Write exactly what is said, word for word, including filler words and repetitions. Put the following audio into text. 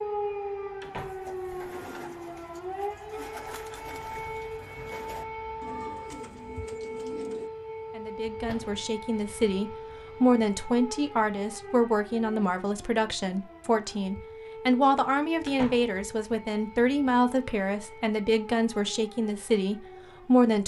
And the big guns were shaking the city. More than twenty artists were working on the marvelous production, fourteen. And while the army of the invaders was within thirty miles of Paris and the big guns were shaking the city, more than